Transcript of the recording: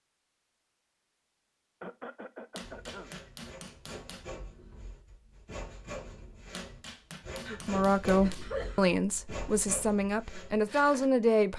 Morocco. Millions was his summing up, and 1,000 a day